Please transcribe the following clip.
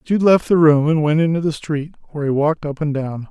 Jude left the room and went into the street, where he walked up and down.